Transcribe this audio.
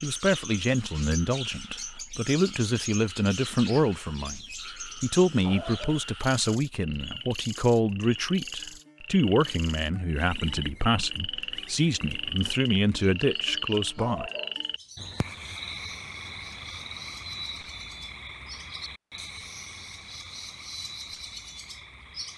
He was perfectly gentle and indulgent, but he looked as if he lived in a different world from mine. He told me he proposed to pass a week in what he called retreat. 2 working men, who happened to be passing, seized me and threw me into a ditch close by.